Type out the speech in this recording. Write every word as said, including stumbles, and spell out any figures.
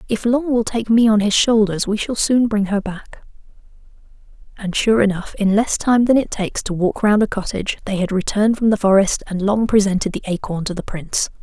If Long will take me on his shoulders, we shall soon bring her back." And sure enough, in less time than it takes to walk round a cottage, they had returned from the forest, and Long presented the acorn to the prince.